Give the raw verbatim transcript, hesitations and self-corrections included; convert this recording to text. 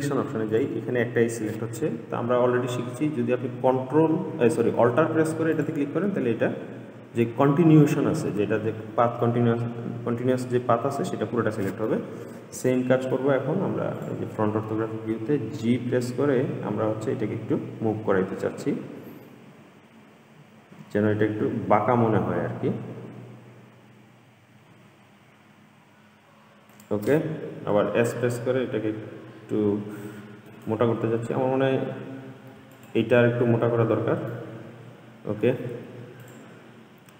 অপশনে যাই, এখানে একটাই সিলেক্ট হচ্ছে। তো আমরা অলরেডি শিখছি যদি আপনি কন্ট্রোল সরি অল্টার প্রেস করে এটাতে ক্লিক করেন তাহলে এটা যে কন্টিনিউশন আছে, যেটা যে পাথ কন্টিনিউয়াস কন্টিনিউয়াস যে পাথ আছে সেটা পুরোটা সিলেক্ট হবে। সেম কাজ করব এখন আমরা যে ফ্রন্ট অর্থোগ্রাফি ভিউতে জি প্রেস করে আমরা হচ্ছে এটাকে একটু মুভ করাইতে চাচ্ছি যেন এটা একটু বাঁকা মনে হয় আর কি। ওকে, আবার এস প্রেস করে এটাকে একটু মোটা করতে যাচ্ছি, আমার মনে হয় এইটা আর একটু মোটা করা দরকার। ওকে,